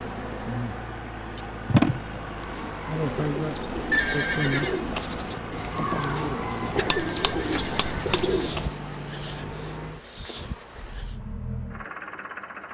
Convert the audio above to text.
Ama fazla bekleme.